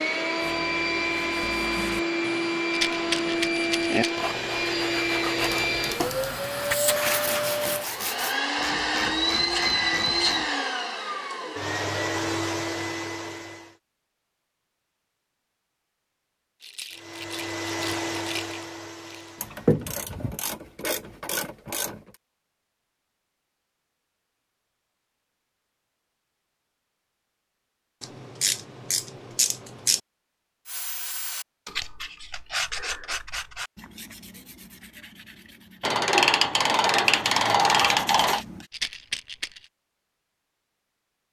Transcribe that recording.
(no speech)